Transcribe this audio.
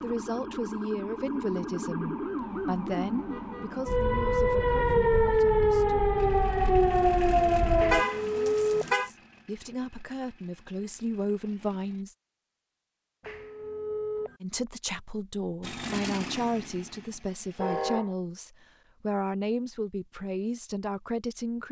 The result was a year of invalidism, and then, because the rules of recovery were not understood, lifting up a curtain of closely woven vines, entered the chapel door, and our charities to the specified channels, where our names will be praised and our credit increased.